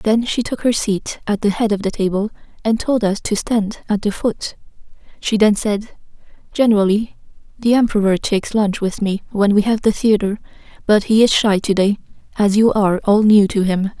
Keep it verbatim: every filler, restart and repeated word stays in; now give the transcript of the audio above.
Then she took her seat at the head of the table and told us to stand at the foot. She then said, "Generally, the Emperor takes lunch with me when we have the theatre, but he is shy today, as you are all new to him.